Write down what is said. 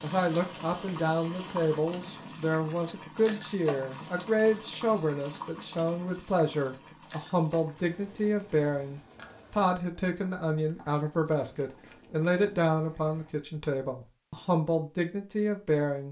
As I looked up and down the tables, there was a good cheer, a grave soberness that shone with pleasure, a humble dignity of bearing. Todd had taken the onion out of her basket and laid it down upon the kitchen table. A humble dignity of bearing.